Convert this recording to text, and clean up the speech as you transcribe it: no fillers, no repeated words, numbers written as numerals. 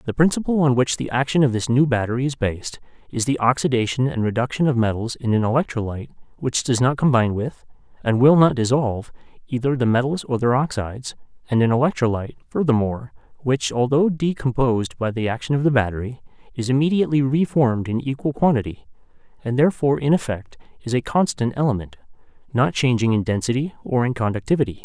The principle on which the action of this new battery is based is the oxidation and reduction of metals in an electrolyte which does not combine with, and will not dissolve, either the metals or their oxides, and an electrolyte, furthermore, which, although decomposed by the action of the battery, is immediately reformed in equal quantity, and therefore in effect is a constant element, not changing in density or in conductivity.